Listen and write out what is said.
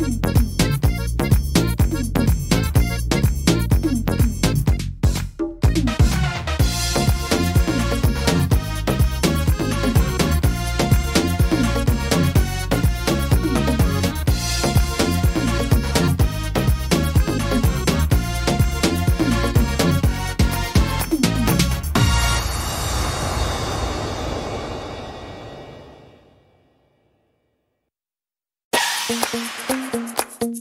(no speech)